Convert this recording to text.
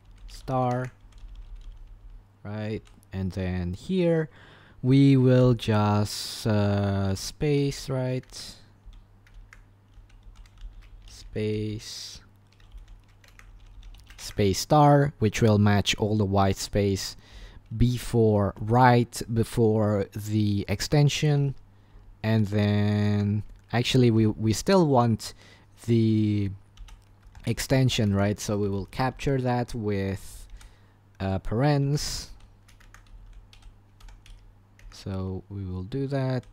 star, right? And then here we will just space, right? Space star, which will match all the white space right before the extension. And then actually we still want the extension, right? So we will capture that with parens. So we will do that,